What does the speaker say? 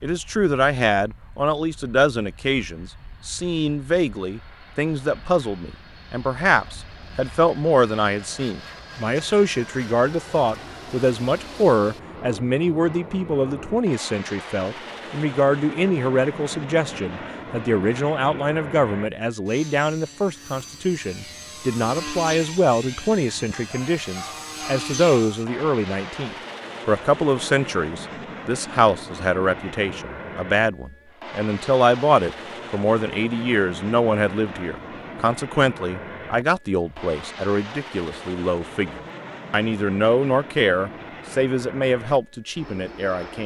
It is true that I had, on at least a dozen occasions, seen vaguely things that puzzled me, and perhaps had felt more than I had seen. My associates regarded the thought with as much horror as many worthy people of the 20th century felt in regard to any heretical suggestion that the original outline of government as laid down in the first Constitution did not apply as well to 20th century conditions as to those of the early 19th. For a couple of centuries, this house has had a reputation, a bad one, and until I bought it, for more than 80 years no one had lived here. Consequently, I got the old place at a ridiculously low figure. I neither know nor care, save as it may have helped to cheapen it ere I came.